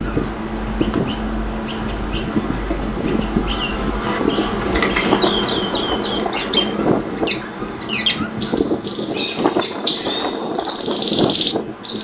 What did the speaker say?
(no speech)